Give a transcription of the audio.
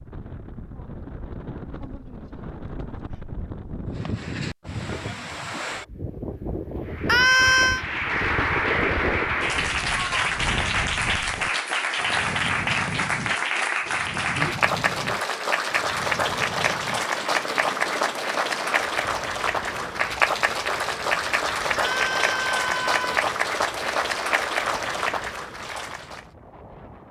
(no speech)